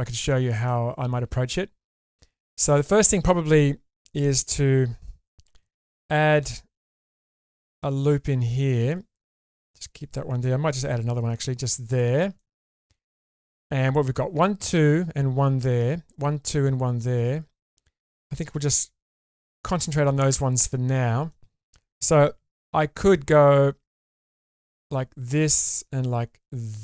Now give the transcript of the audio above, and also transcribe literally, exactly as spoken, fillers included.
I can show you how I might approach it. So the first thing probably is to add a loop in here. Just keep that one there. I might just add another one actually, just there. And what we've got, one, two, and one there. One, two, and one there. I think we'll just concentrate on those ones for now. So I could go like this and like this.